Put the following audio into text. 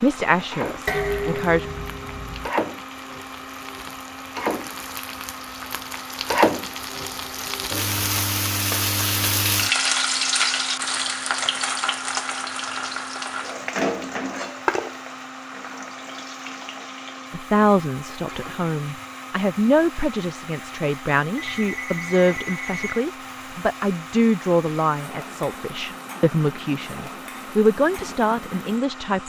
Mr. Ashurst encouraged thousands stopped at home. "I have no prejudice against trade brownies," she observed emphatically, "but I do draw the line at saltfish." Circumlocution. "We were going to start an English type